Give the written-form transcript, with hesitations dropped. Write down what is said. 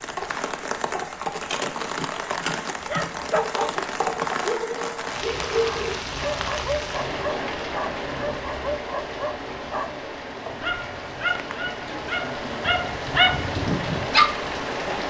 (no speech)